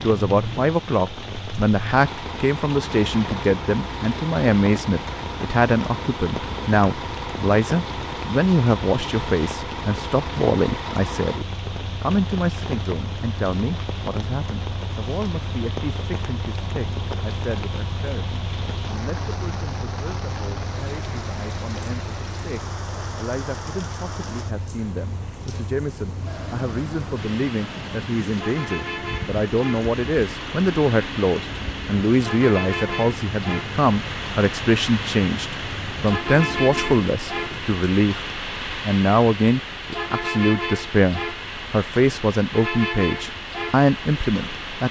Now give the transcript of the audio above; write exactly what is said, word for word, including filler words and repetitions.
It was about five o'clock when the hack came from the station to get them, and to my amazement, it had an occupant. "Now, Liza, when you have washed your face and stopped bawling," I said, "come into my sitting room and tell me what has happened." "The wall must be at least six inches thick," I said with asperity. "Unless the person who drilled the hole carried his eyes on the ends of the stick, Eliza couldn't possibly have seen them. Mister Jamieson, I have reason for believing that he is in danger, but I don't know what it is." When the door had closed and Louise realized that Halsey had not come, her expression changed from tense watchfulness to relief, and now again to absolute despair. Her face was an open page. "An implement that